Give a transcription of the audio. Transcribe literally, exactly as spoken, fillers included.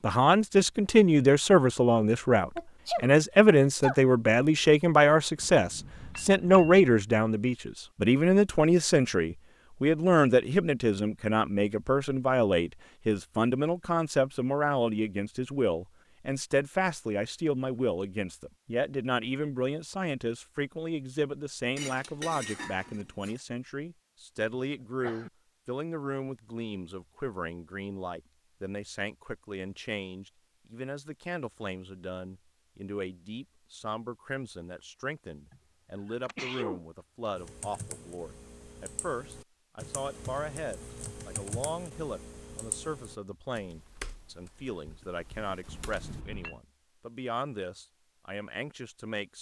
The Hans discontinued their service along this route, and as evidence that they were badly shaken by our success, sent no raiders down the beaches. But even in the twentieth century, we had learned that hypnotism cannot make a person violate his fundamental concepts of morality against his will, and steadfastly I steeled my will against them. Yet did not even brilliant scientists frequently exhibit the same lack of logic back in the twentieth century? Steadily it grew, filling the room with gleams of quivering green light. Then they sank quickly and changed, even as the candle flames had done, into a deep, somber crimson that strengthened and lit up the room with a flood of awful glory. At first, I saw it far ahead, like a long hillock on the surface of the plain, and feelings that I cannot express to anyone. But beyond this, I am anxious to make